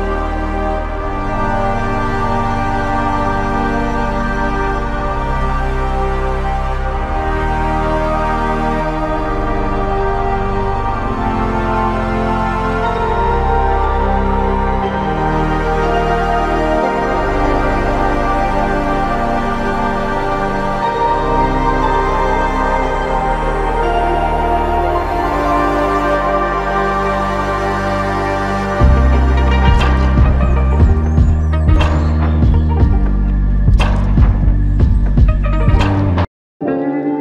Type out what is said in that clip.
(no speech)